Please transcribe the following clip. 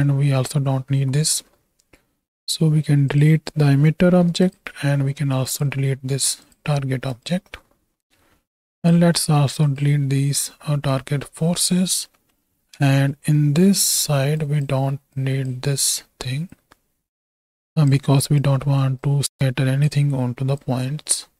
and we also don't need this. So we can delete the emitter object, and we can also delete this target object. And let's also delete these target forces. And in this side, we don't need this thing because we don't want to scatter anything onto the points.